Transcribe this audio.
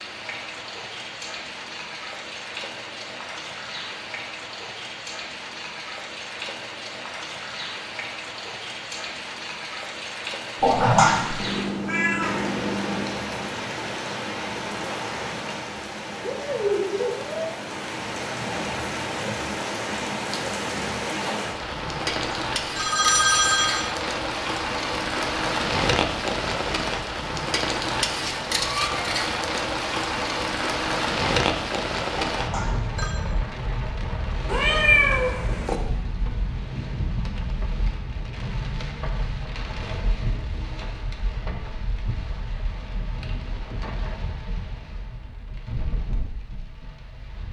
(no speech)